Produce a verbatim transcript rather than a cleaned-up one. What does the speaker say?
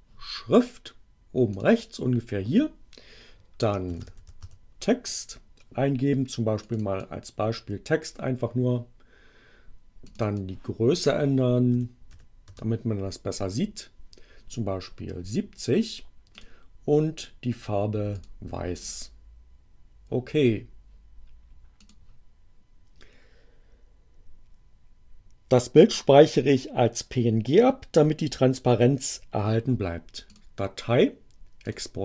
Schrift, oben rechts, ungefähr hier. Dann Text eingeben, zum Beispiel mal als Beispiel Text einfach nur. Dann die Größe ändern, damit man das besser sieht. Zum Beispiel siebzig und die Farbe weiß. Okay. Das Bild speichere ich als P N G ab, damit die Transparenz erhalten bleibt. Datei, Export.